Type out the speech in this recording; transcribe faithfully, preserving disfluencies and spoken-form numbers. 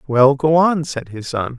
"Well, go on," said his son.